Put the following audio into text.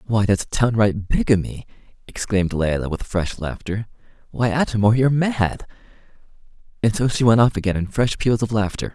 "Why, that's downright bigamy!" exclaimed Layla with fresh laughter. "Why, Atamor, you're mad!" And so she went off again in fresh peals of laughter.